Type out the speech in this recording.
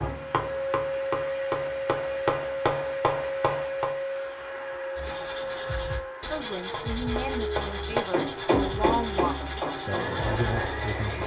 Pilgrims were unanimously in favor of a long walk.